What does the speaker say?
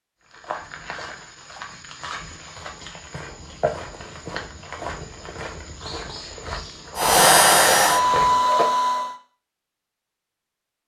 (no speech)